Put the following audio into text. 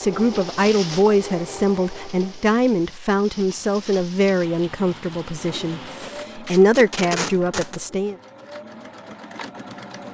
A group of idle boys had assembled, and Diamond found himself in a very uncomfortable position. Another cab drew up at the stand.